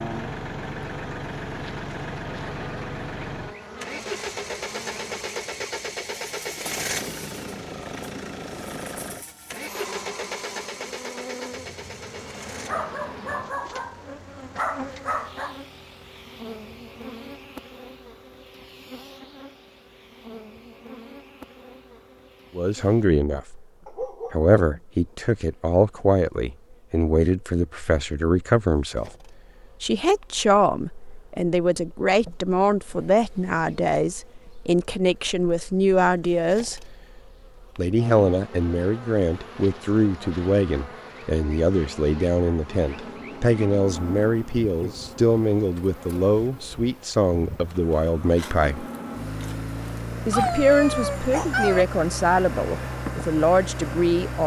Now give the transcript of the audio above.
Was hungry enough. However, he took it all quietly and waited for the professor to recover himself. She had charm, and there was a great demand for that nowadays in connection with new ideas. Lady Helena and Mary Grant withdrew to the wagon, and the others lay down in the tent. Paganel's merry peals still mingled with the low, sweet song of the wild magpie. His appearance was perfectly reconcilable with a large degree